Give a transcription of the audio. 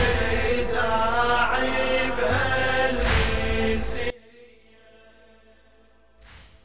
(no speech)